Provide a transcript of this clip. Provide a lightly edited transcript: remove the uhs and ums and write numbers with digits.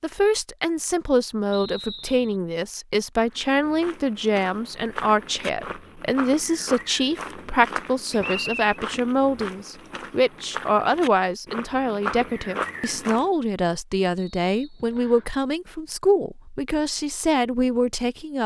The first and simplest mode of obtaining this is by channeling the jambs and arch head, and this is the chief practical service of aperture moldings, which are otherwise entirely decorative. She snarled at us the other day when we were coming from school because she said we were taking up